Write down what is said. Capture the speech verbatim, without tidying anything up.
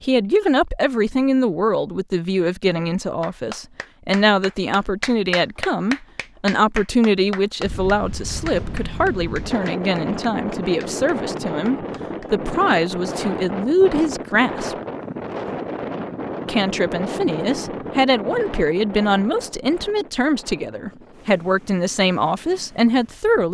He had given up everything in the world with the view of getting into office, and now that the opportunity had come, an opportunity which, if allowed to slip, could hardly return again in time to be of service to him, the prize was to elude his grasp. Cantrip and Phineas had at one period been on most intimate terms together, had worked in the same office, and had thoroughly